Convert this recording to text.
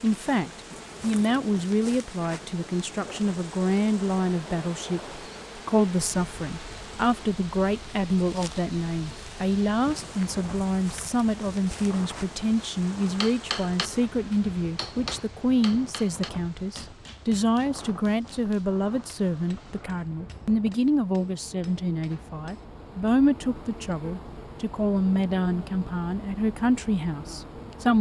In fact, the amount was really applied to the construction of a grand line of battleship called the Suffren, after the great admiral of that name. A last and sublime summit of impudence pretension is reached by a secret interview, which the Queen, says the Countess, desires to grant to her beloved servant, the Cardinal. In the beginning of August 1785, Boehmer took the trouble to call on Madame Campan at her country house.